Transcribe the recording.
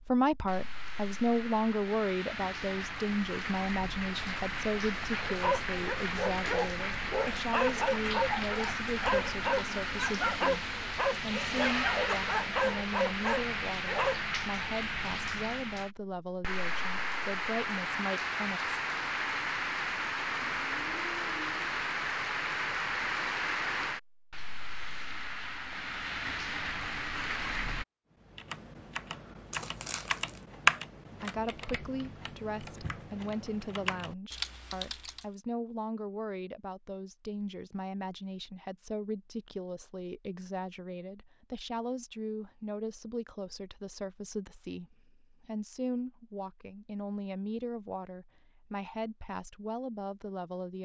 For my part, I was no longer worried about those dangers my imagination had so ridiculously exaggerated. The shadows grew noticeably closer to the surface of the pool, and soon, walking in only a meter of water, my head passed well above the level of the ocean, where brightness might I got up quickly, dressed, and went into the lounge. I was no longer worried about those dangers my imagination had so ridiculously exaggerated. The shallows drew noticeably closer to the surface of the sea, and soon, walking in only a meter of water, my head passed well above the level of the